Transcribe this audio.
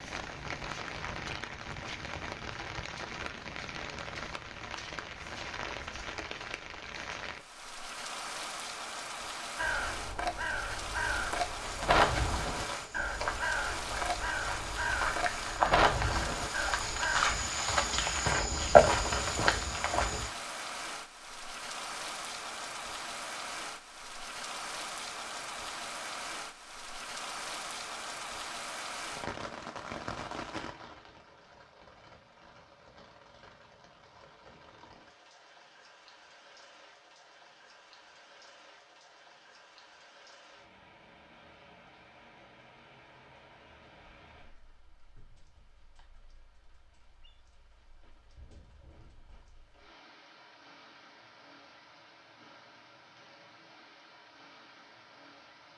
(no speech)